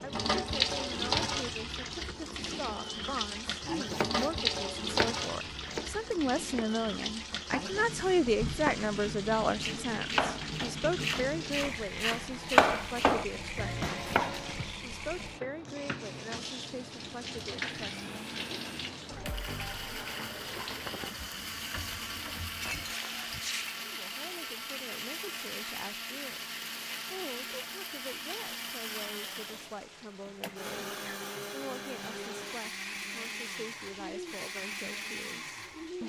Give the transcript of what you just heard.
I was researching the knowledge tables, certificates of stock, bonds, mortgages, and so forth. Something less than $1 million. I cannot tell you the exact numbers of dollars and cents. He spoke very gravely, and Elsie's face reflected the expression. I highly consider it necessary to ask you. Oh, don't talk of it yet, said Rose with a slight trembling of the voice. And looking at Elsie's flesh, Elsie's face with eyes full of unfilled tears.